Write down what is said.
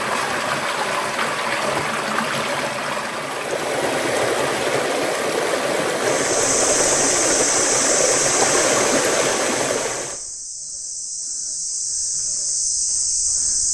(no speech)